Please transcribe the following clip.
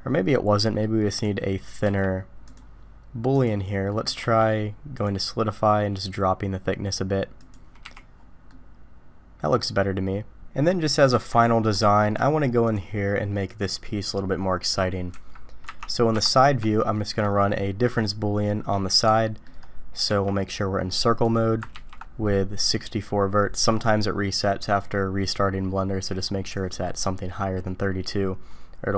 Or maybe it wasn't. Maybe we just need a thinner Boolean here. Let's try going to solidify and just dropping the thickness a bit. That looks better to me. And then just as a final design, I want to go in here and make this piece a little bit more exciting. So in the side view, I'm just going to run a difference Boolean on the side. So we'll make sure we're in circle mode with 64 verts. Sometimes it resets after restarting Blender, so just make sure it's at something higher than 32.